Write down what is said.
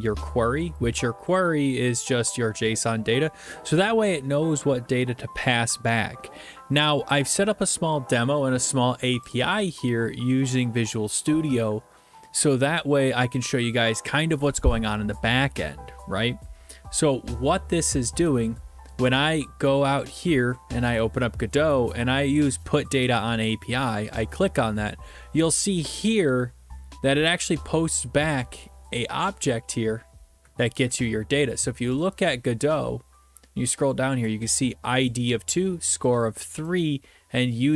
your query, which your query is just your JSON data. So that way it knows what data to pass back. Now I've set up a small demo and a small API here using Visual Studio. So that way I can show you guys kind of what's going on in the back end, right? So what this is doing, when I go out here and I open up Godot and I use put data on API, I click on that, you'll see here that it actually posts back a object here that gets you your data. So if you look at Godot, you scroll down here, you can see ID of 2, score of 3, and